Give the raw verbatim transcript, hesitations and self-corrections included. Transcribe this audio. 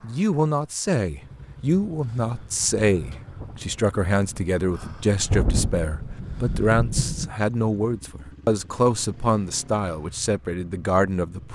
You will not say. You will not say. She struck her hands together with a gesture of despair, but Durrance had no words for her. I was close upon the stile which separated the garden of the